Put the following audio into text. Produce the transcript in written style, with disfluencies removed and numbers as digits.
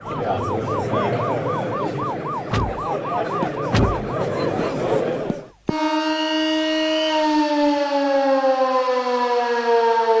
(no speech)